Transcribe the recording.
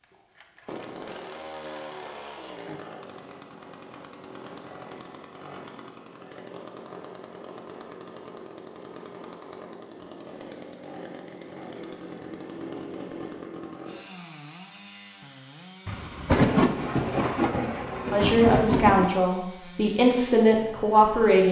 Pleasure of a scoundrel, the infinite cooperating